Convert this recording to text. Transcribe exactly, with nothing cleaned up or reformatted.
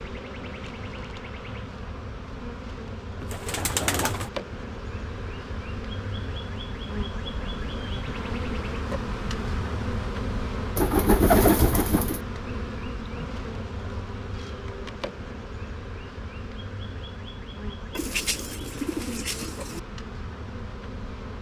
(no speech)